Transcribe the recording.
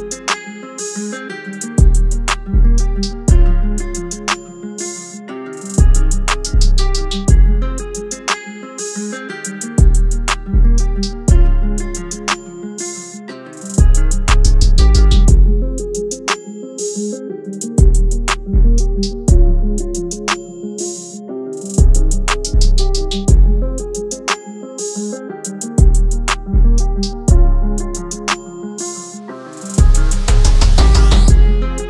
(no speech)